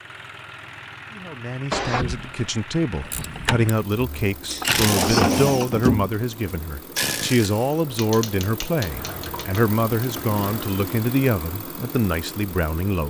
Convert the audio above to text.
Nanny stands at the kitchen table, cutting out little cakes from a bit of dough that her mother has given her. She is all absorbed in her play, and her mother has gone to look into the oven at the nicely browning loaf.